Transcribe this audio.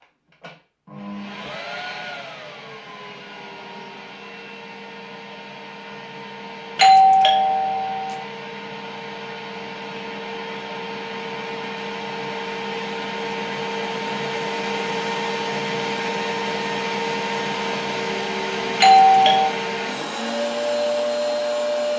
(no speech)